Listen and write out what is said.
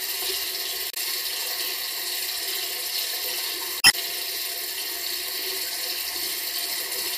(no speech)